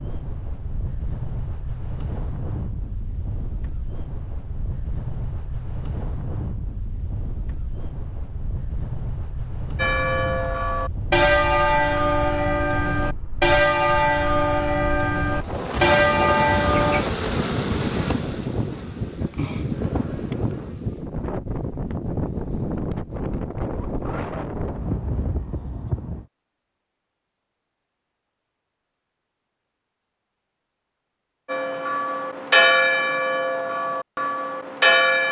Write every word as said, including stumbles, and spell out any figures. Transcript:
(no speech)